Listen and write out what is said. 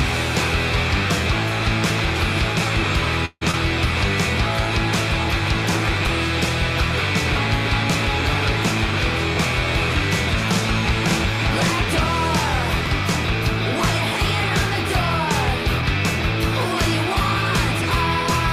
(no speech)